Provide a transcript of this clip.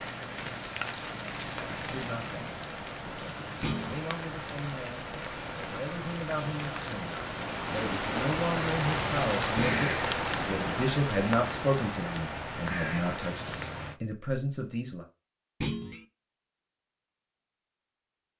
Do nothing. No longer the same man. Everything about him was changed. But it was no longer in his power to make it, because the bishop had not spoken to him and had not touched him. In the presence of these